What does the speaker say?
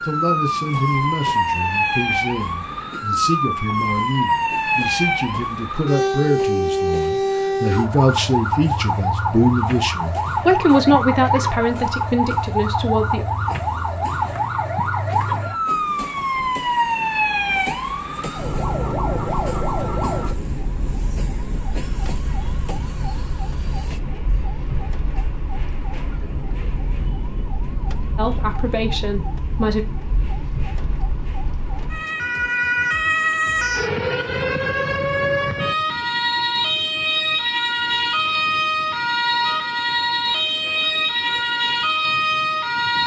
Kolla ve sent him a messenger in whose name and seek of him our need, beseeching him to put up prayer to his Lord, that he vouchsafe each of us boon of issue. Wykham was not without this parenthetic vindictiveness toward the self-approbation might have